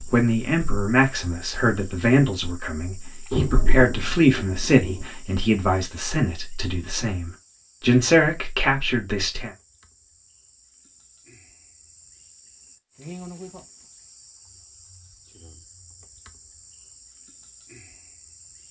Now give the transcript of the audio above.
When the Emperor Maximus heard that the Vandals were coming, he prepared to flee from the city, and he advised the Senate to do the same. Genseric captured this town.